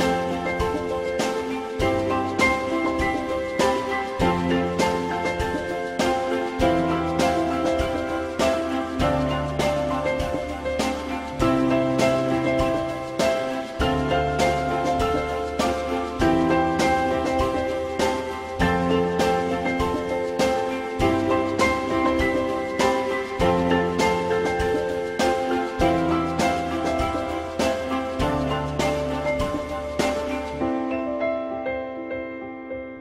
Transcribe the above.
(no speech)